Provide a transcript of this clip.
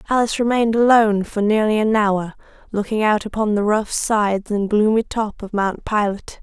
Alice remained alone for nearly an hour, looking out upon the rough sides and gloomy top of Mount Pilot.